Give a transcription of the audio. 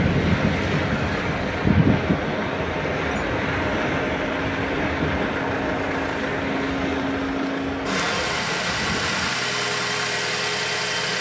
(no speech)